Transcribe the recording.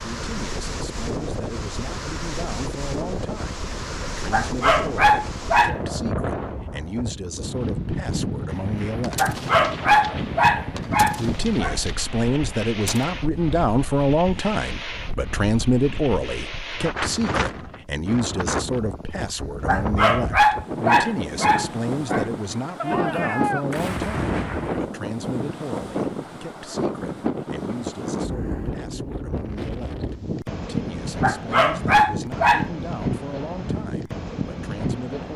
Continuous explains that it was not written down for a long time. It comes with authority, kept secret, and used as a sort of password among the elect. Rutinius explains that it was not written down for a long time, but transmitted orally, kept secret, and used as a sort of password among the elect. Rutinius explains that it was not written down for a long time, but transmitted orally, kept secret, and used as a sort of password among the elect. Rutinius explains that it was not written down for a long time, but transmitted orally.